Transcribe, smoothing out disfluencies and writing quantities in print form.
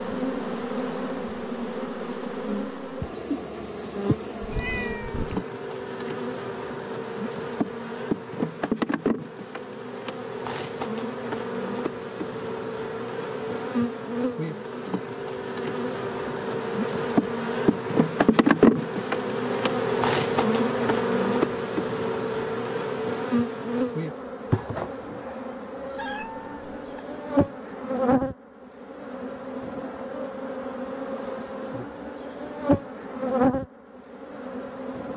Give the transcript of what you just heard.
Oui.